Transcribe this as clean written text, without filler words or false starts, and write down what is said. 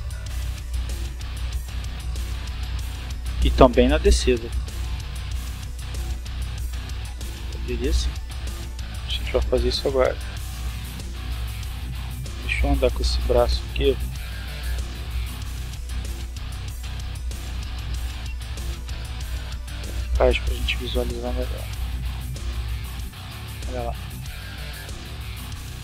E também na descida. Beleza? A gente vai fazer isso agora. Deixa eu andar com esse braço aqui. Para trás pra gente visualizar melhor. Olha lá.